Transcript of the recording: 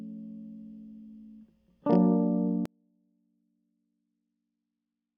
(no speech)